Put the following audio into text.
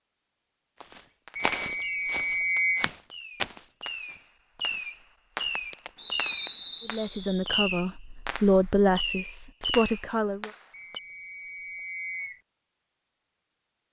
Letters on the cover, Lord Bellasis, spot of colour.